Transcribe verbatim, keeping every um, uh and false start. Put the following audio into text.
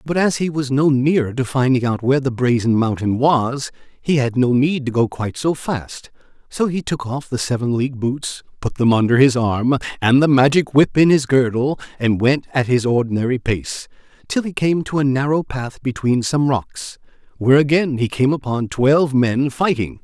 But as he was no nearer to finding out where the brazen mountain was, he had no need to go quite so fast. So he took off the seven-league boots, put them under his arm, and the magic whip in his girdle, and went at his ordinary pace, till he came to a narrow path between some rocks, where again he came upon twelve men fighting.